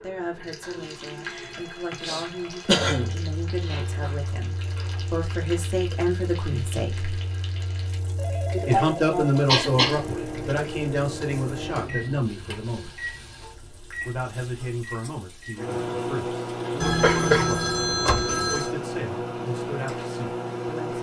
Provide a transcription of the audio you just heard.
Thereof heard Sir Lancelot, and collected all whom he could, and many good knights held with him, both for his sake and for the queen's sake. It humped up in the middle so abruptly that I came down sitting with a shock that numbed me for the moment. Without hesitating for a moment, he reached first, hoisted sail, and stood out to sea.